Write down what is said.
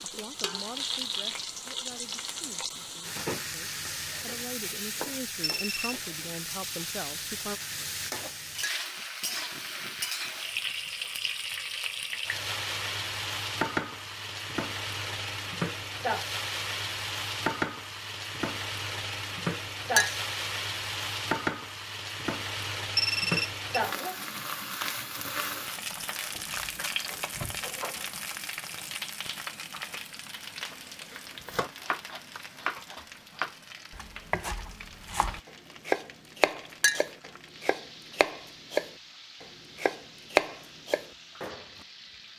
flock of modestly dressed, outrighted bikini had alighted in a cherry tree and promptly began to help themselves to farm.